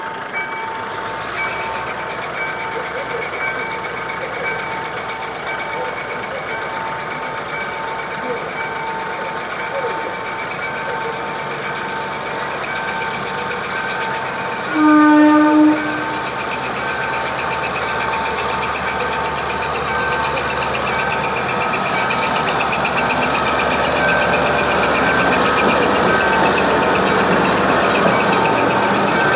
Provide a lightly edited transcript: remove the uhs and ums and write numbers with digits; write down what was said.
(no speech)